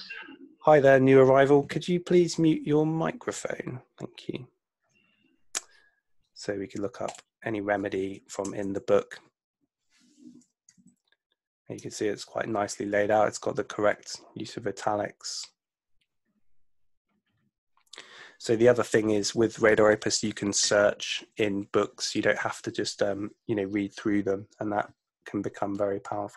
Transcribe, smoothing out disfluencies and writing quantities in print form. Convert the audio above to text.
Hi there, new arrival. Could you please mute your microphone? Thank you. So we can look up any remedy from in the book. You can see it's quite nicely laid out. It's got the correct use of italics. So the other thing is with Radar Opus, you can search in books. You don't have to just, read through them, and that can become very powerful.